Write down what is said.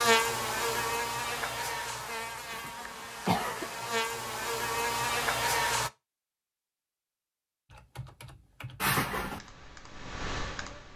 (no speech)